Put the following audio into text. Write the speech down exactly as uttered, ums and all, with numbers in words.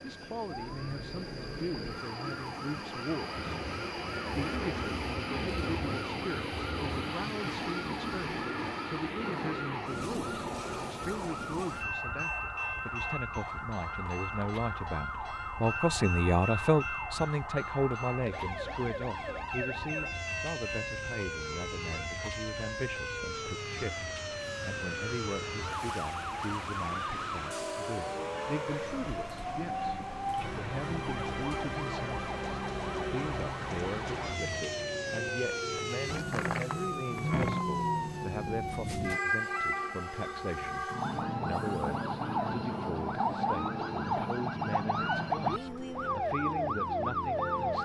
This quality may have something to do with their having groups wars. The egotism of the individual spirits is a loud, sweet expression, for the egotism of the group is extremely ferocious and active. It was ten o'clock at night and there was no light about. While crossing the yard, I felt something take hold of my leg and screw it off. He received rather better pay than the other men because he was ambitious and took shifts, and when heavy work was begun, he was the man picked out to do it. They've been true to us, yes, but they haven't been true to themselves. Things are poor and explicit, and yet men take every means possible to have their property exempted from taxation. In other words, to defraud the state, which holds men in its grasp, a feeling that nothing